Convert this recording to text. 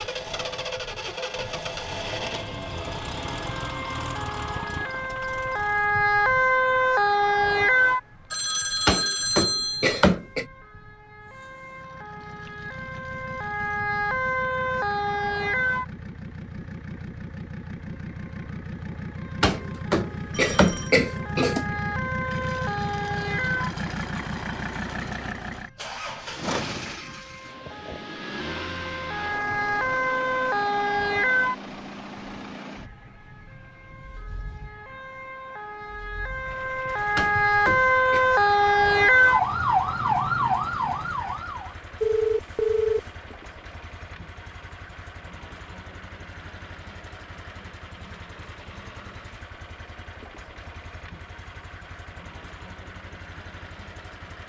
(no speech)